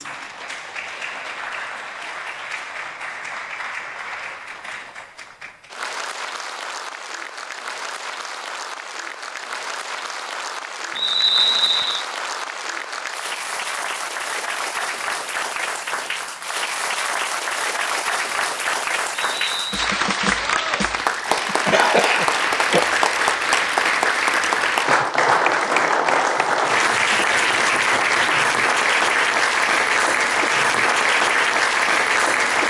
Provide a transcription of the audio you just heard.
(no speech)